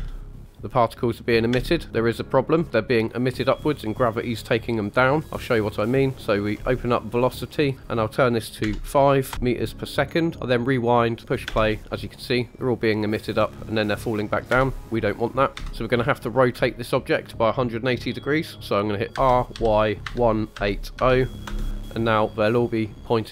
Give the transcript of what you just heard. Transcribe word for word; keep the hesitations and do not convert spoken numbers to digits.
The particles are being emitted. There is a problem. They're being emitted upwards and gravity's taking them down. I'll show you what I mean. So we open up velocity and I'll turn this to five meters per second. I'll then rewind, push play. As you can see, they're all being emitted up and then they're falling back down. We don't want that. So we're going to have to rotate this object by one hundred eighty degrees. So I'm going to hit R Y one eighty. And now they'll all be pointing